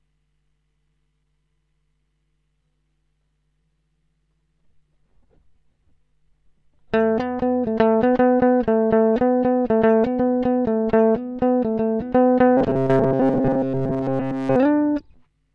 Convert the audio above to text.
(no speech)